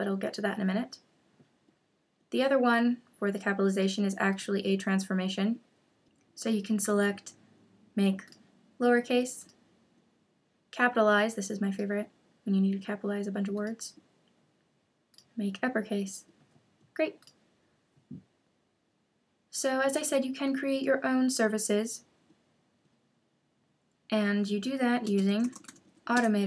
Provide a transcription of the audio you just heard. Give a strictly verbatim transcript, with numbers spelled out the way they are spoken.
but I'll get to that in a minute. The other one for the capitalization is actually a transformation. So you can select make lowercase, capitalize, this is my favorite, when you need to capitalize a bunch of words, make uppercase. Great. So as I said, you can create your own services, and you do that using Automator.